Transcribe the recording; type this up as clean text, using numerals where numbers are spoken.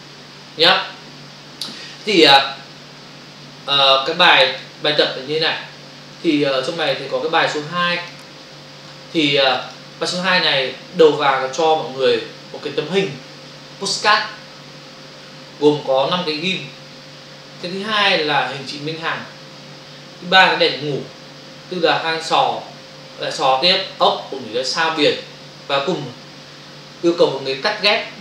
nhá. Thì cái bài tập như thế này. Thì trong này thì có cái bài số 2. Thì bài số 2 này đầu vào là cho mọi người một cái tấm hình postcard gồm có 5 cái ghim. Cái thứ hai là hình chị Minh Hằng. Thứ ba là đèn ngủ, tức là hang sò, lại sò tiếp, ốc cùng với sao biển, và cùng yêu cầu một người cắt ghép